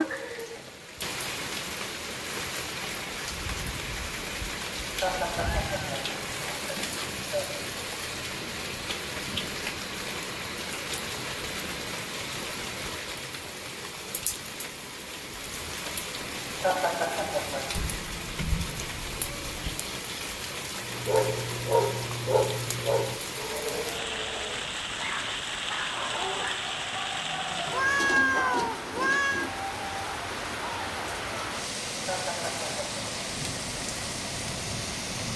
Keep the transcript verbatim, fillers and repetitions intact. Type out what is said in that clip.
(no speech)